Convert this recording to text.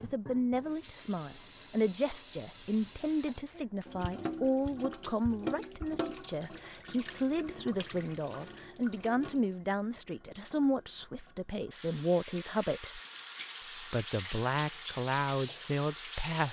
with a benevolent smile and a gesture intended to signify all would come right in the future, he slid through the swing doors and began to move down the street at a somewhat swifter pace than was his habit. But the black clouds sailed past